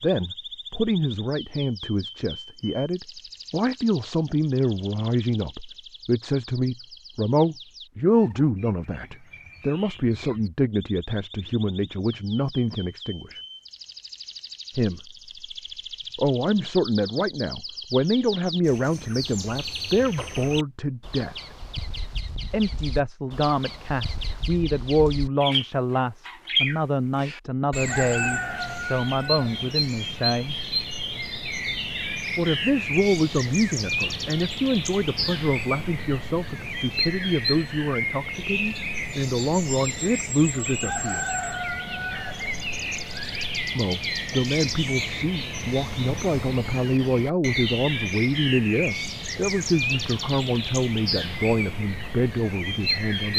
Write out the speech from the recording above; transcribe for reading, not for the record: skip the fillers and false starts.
Then, putting his right hand to his chest, he added, "I feel something there rising up. It says to me, 'Rameau, you'll do none of that.' There must be a certain dignity attached to human nature which nothing can extinguish." Him. "Oh, I'm certain that right now, when they don't have me around to make them laugh, they're bored to death." "Empty vessel, garment cast, we that wore you long shall last. Another night, another day, so my bones within me say." But if this role is amusing at first, and if you enjoy the pleasure of laughing to yourself at the stupidity of those you are intoxicating, in the long run it loses its appeal. Well, the man people see walking upright on the Palais Royal with his arms waving in the air, ever since Mr. Carmontel made that drawing of him bent over with his hand under